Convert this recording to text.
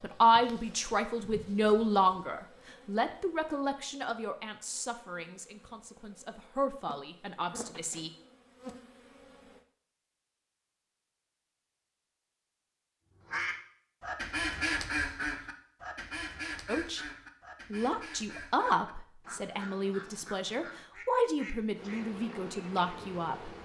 but I will be trifled with no longer. Let the recollection of your aunt's sufferings in consequence of her folly and obstinacy Locked you up? Said Emily with displeasure. Why do you permit Ludovico to lock you up?